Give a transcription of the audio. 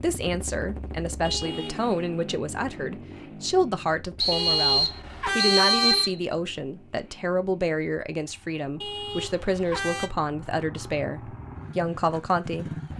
This answer, and especially the tone in which it was uttered, chilled the heart of poor Morel. He did not even see the ocean, that terrible barrier against freedom, which the prisoners look upon with utter despair. Young Cavalcanti.